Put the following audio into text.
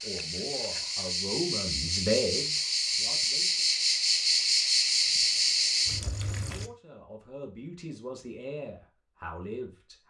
or more a Roman's Bay. What water of her beauties was the air, how lived,